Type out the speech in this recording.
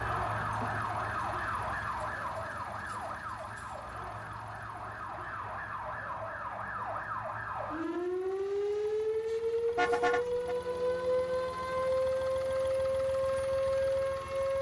(no speech)